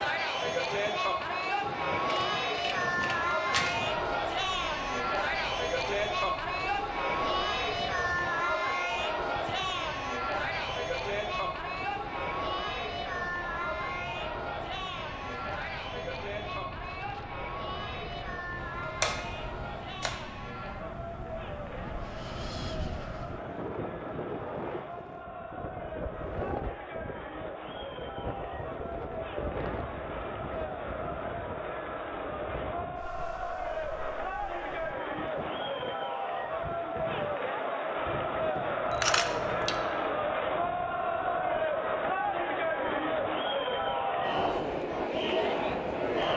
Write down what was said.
(no speech)